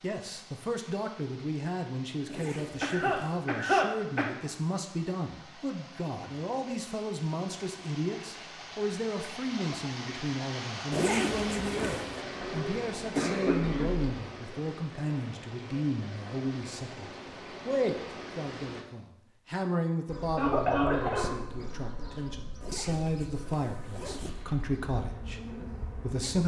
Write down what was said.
Yes, the first doctor that we had when she was carried off the ship at Havre assured me that this must be done. Good God, are all these fellows monstrous idiots? Or is there a freemasonry between all of them from the roaming the earth? And Pierre set sail in the rowing boat with 4 companions to redeem their holy sepulchre. Wait, cried Delacroix, hammering with the bottle on the window seat to attract attention. The side of the fireplace of a country cottage, with a